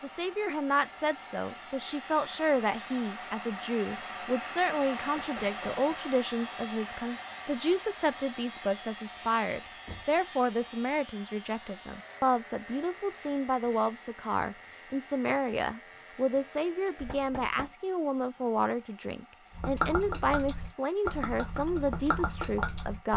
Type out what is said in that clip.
The Savior had not said so, but she felt sure that he, as a Jew, would certainly contradict the old traditions of his country. The Jews accepted these books as inspired, therefore the Samaritans rejected them. That beautiful scene by the well of Sychar in Samaria, where the Savior began by asking a woman for water to drink, and ended by explaining to her some of the deepest truths of God.